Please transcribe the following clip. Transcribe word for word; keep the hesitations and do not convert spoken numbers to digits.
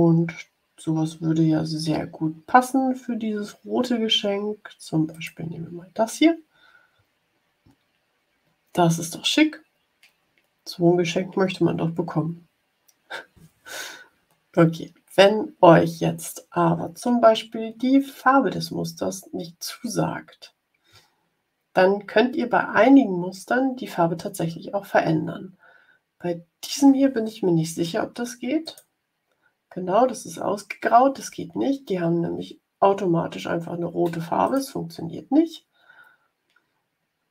Und sowas würde ja sehr gut passen für dieses rote Geschenk. Zum Beispiel nehmen wir mal das hier. Das ist doch schick. So ein Geschenk möchte man doch bekommen. Okay, wenn euch jetzt aber zum Beispiel die Farbe des Musters nicht zusagt, dann könnt ihr bei einigen Mustern die Farbe tatsächlich auch verändern. Bei diesem hier bin ich mir nicht sicher, ob das geht. Genau, das ist ausgegraut, das geht nicht. Die haben nämlich automatisch einfach eine rote Farbe, es funktioniert nicht.